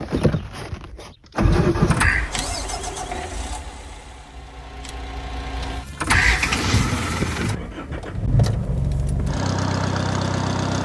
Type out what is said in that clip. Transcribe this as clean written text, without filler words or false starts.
(no speech)